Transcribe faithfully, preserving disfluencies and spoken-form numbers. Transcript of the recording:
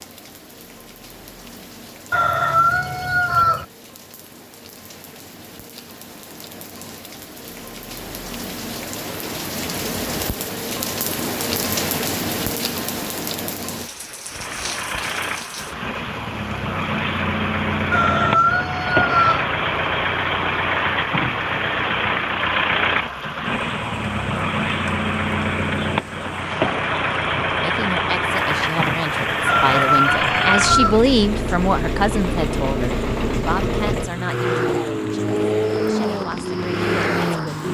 As she believed, from what her cousins had told her, bobcats are not usually dangerous. She had lost the great